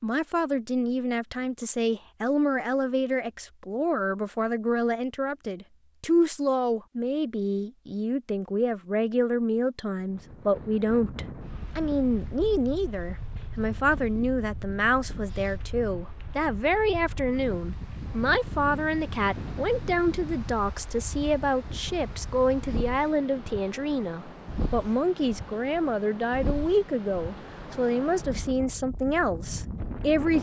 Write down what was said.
My father didn't even have time to say Elmer Elevator Explorer before the gorilla interrupted. Too slow. Maybe you think we have regular meal times, but we don't. I mean, me neither. And my father knew that the mouse was there too. That very afternoon, my father and the cat went down to the docks to see about ships going to the island of Tangerina. But Monkey's grandmother died a week ago, so they must have seen something else. Everything